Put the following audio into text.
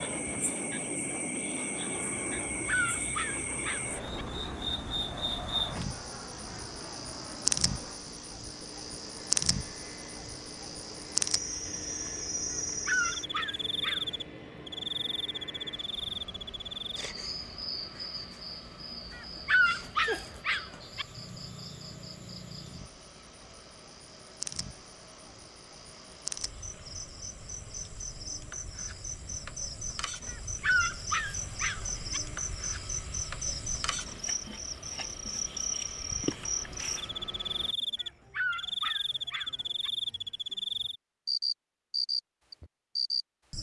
(no speech)